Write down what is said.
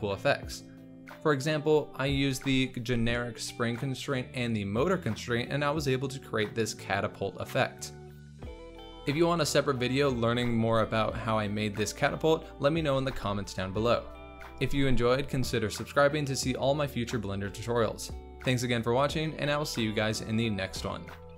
effects. For example, I used the generic spring constraint and the motor constraint, and I was able to create this catapult effect. If you want a separate video learning more about how I made this catapult, let me know in the comments down below. If you enjoyed, consider subscribing to see all my future Blender tutorials. Thanks again for watching, and I will see you guys in the next one.